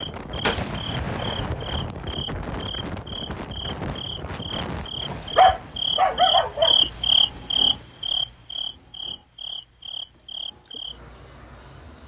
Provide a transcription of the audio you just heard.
(no speech)